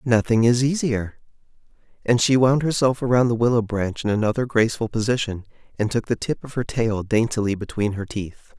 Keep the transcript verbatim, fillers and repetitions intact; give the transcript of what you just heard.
Nothing is easier." And she wound herself around the willow branch in another graceful position and took the tip of her tail daintily between her teeth.